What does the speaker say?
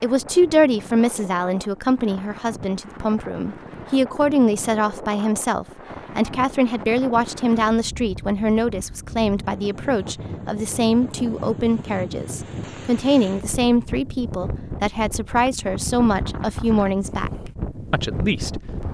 It was too dirty for Mrs. Allen to accompany her husband to the pump room. He accordingly set off by himself, and Catherine had barely watched him down the street when her notice was claimed by the approach of the same 2 open carriages, containing the same 3 people that had surprised her so much a few mornings back. Much at least.